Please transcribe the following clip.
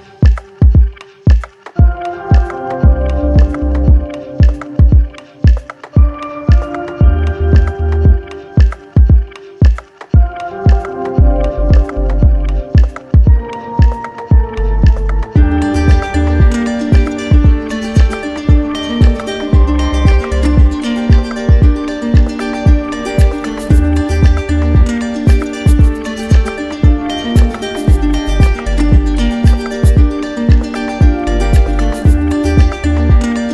(no speech)